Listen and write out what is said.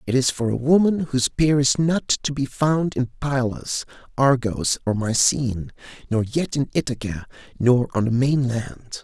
It is for a woman whose peer is not to be found in Pylos, Argos, or Mycene, nor yet in Ithaca, nor on the mainland.